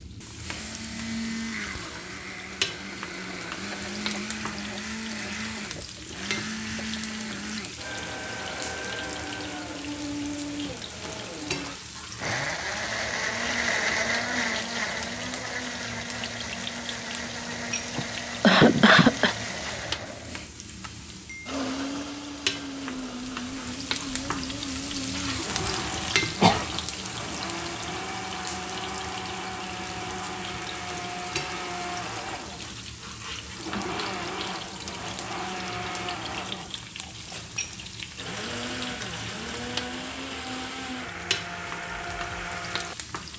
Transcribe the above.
(no speech)